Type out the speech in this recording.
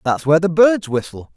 That's where the birds whistle.